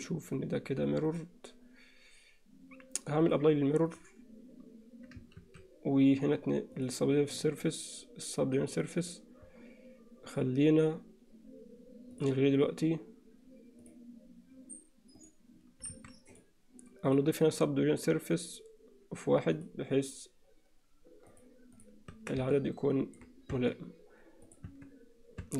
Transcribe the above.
شوف ان ده كده ميرور. هعمل ابلاي للميرور، وهنا السبليمنت سيرفيس، السبليمنت سيرفيس خلينا نلغيه دلوقتي، او نضيف هنا سبديفيجن سيرفيس اوف 1 بحيث العدد يكون ملائم.